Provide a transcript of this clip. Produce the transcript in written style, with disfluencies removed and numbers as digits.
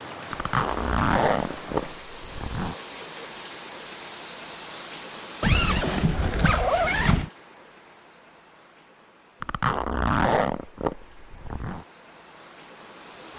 (no speech)